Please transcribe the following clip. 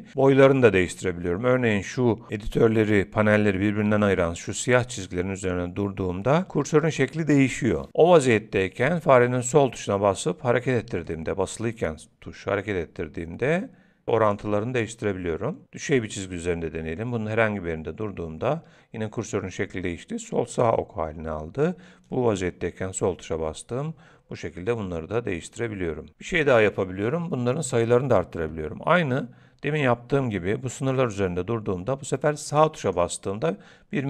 boylarını da değiştirebiliyorum. Örneğin şu editörleri, panelleri birbirinden ayıran şu siyah çizgilerin üzerine durduğumda kursörün şekli değişiyor. O vaziyetteyken farenin sol tuşuna basıp hareket ettirdiğimde, basılıyken tuş hareket ettirdiğimde orantılarını değiştirebiliyorum. Düşey bir çizgi üzerinde deneyelim. Bunun herhangi bir yerinde durduğumda yine kursörün şekli değişti. Sol sağ ok halini aldı. Bu vaziyetteyken sol tuşa bastım. Bu şekilde bunları da değiştirebiliyorum. Bir şey daha yapabiliyorum. Bunların sayılarını da arttırabiliyorum. Aynı demin yaptığım gibi bu sınırlar üzerinde durduğumda bu sefer sağ tuşa bastığımda bir